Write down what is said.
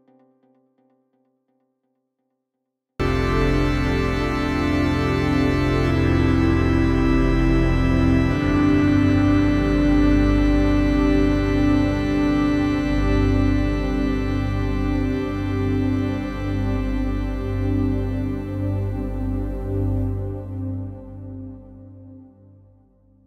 (no speech)